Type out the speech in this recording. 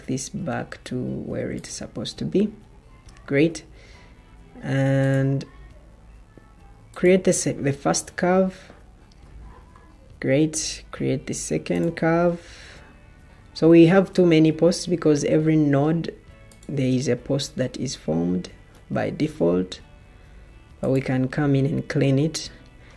this back to where it's supposed to be. Great. And create the first curve. Great. Create the second curve. So we have too many posts because every node there is a post that is formed by default, but we can come in and clean it.